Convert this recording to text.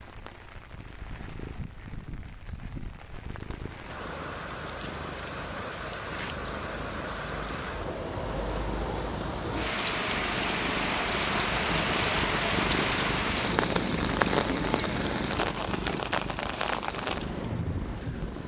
(no speech)